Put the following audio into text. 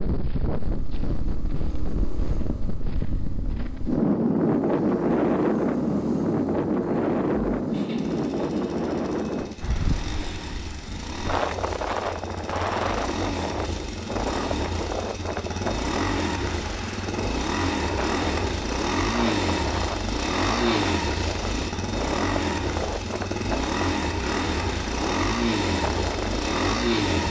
(no speech)